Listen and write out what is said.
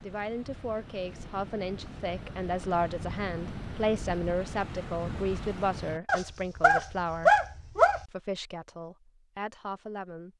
Divide into 4 cakes ½ inch thick and as large as a hand. Place them in a receptacle greased with butter and sprinkle with flour. For fish kettle, add ½ a lemon,